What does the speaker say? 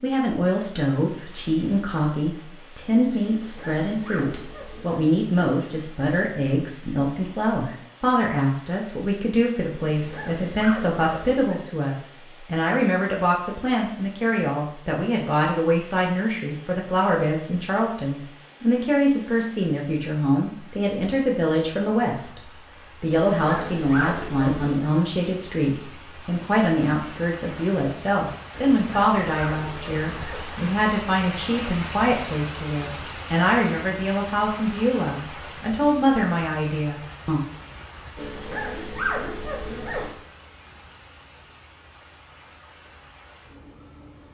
We have an oil stove, tea and coffee, tinned meats, bread and fruit. What we need most is butter, eggs, milk, and flour. Father asked us what we could do for the place that had been so hospitable to us, and I remembered a box of plants in the carryall that we had bought at a wayside nursery for the flower beds in Charleston. When the Carys had first seen their future home, they had entered the village from the west, the yellow house being the last one on the elm-shaded street, and quite on the outskirts of Beulah itself. Then when Father died last year, we had to find a cheap and quiet place to live, and I remembered the yellow house in Beulah, and told Mother my idea.